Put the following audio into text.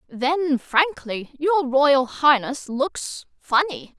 Then, frankly, your Royal Highness looks funny.